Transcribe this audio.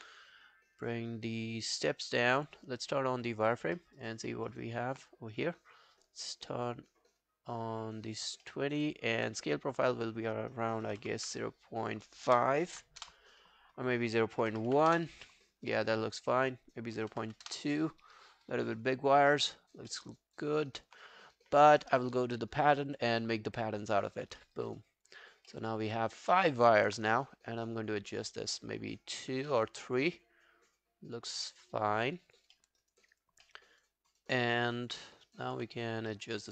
Bring the steps down. Let's turn on the wireframe and see what we have over here. Let's turn on this 20, and scale profile will be around, I guess, 0.5 or maybe 0.1. Yeah, that looks fine. Maybe 0.2. A little bit big wires. Looks good. But I will go to the pattern and make the patterns out of it. Boom. So now we have 5 wires now, and I'm going to adjust this maybe 2 or 3. Looks fine. And now we can adjust the